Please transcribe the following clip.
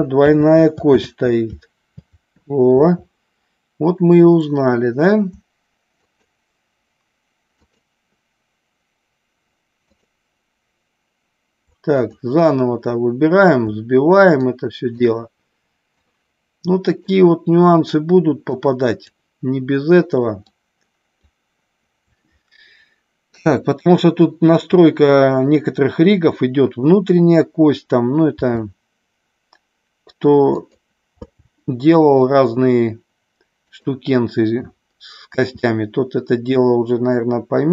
двойная кость стоит. О, вот мы и узнали, да? Так, заново-то выбираем, сбиваем это все дело. Ну, такие вот нюансы будут попадать. Не без этого. Так, потому что тут настройка некоторых ригов идет внутренняя кость. Там, ну, это кто делал разные штукенцы с костями, тот это дело уже, наверное, поймет.